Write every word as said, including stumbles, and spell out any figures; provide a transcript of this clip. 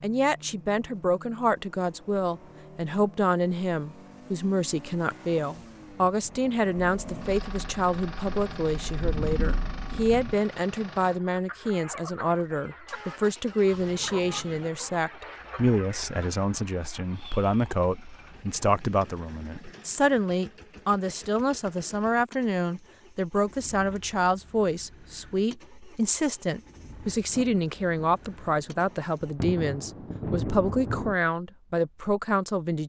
And yet she bent her broken heart to God's will and hoped on in Him, whose mercy cannot fail. Augustine had announced the faith of his childhood publicly, she heard later. He had been entered by the Manichaeans as an auditor, the first degree of initiation in their sect. Aemilius, at his own suggestion, put on the coat and stalked about the room in it. Suddenly, on the stillness of the summer afternoon, there broke the sound of a child's voice, sweet, insistent, who succeeded in carrying off the prize without the help of the demons, was publicly crowned by the proconsul Vindi-